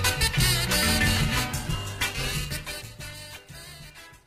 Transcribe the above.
(no speech)